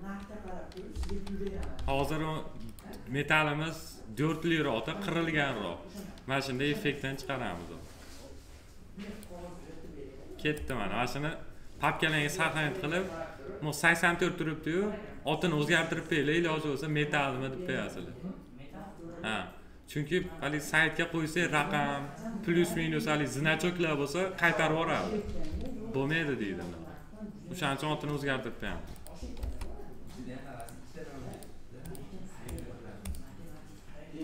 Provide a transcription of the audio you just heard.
Hozir metalimiz 4 liroda qirilganroq. Mana shunday effektdan chiqaramiz. Ketdi mana. Mana shuni papkalarga saqlanib qilib, 84 turibdi-yu, otini o'zgartirib qo'yinglar, iloji bo'lsa metalmi deb qo'yasizlar. Ha. Chunki hali saytga qo'ysa raqam, plus minus hali znachoklar bo'lsa qaytarib yuboradi. Bo'lmaydi deydi. O'shaning uchun otini o'zgartirib qo'yamiz.